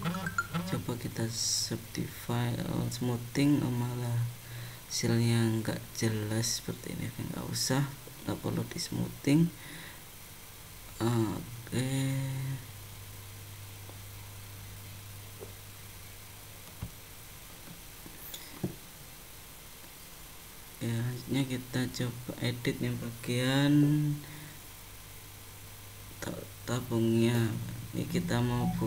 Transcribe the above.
Coba kita subdivide, smoothing, malah hasilnya nggak jelas seperti ini. Nggak usah, nggak perlu di smoothing. Oke. Ya, selanjutnya kita coba edit yang bagian tabungnya. Ini kita mau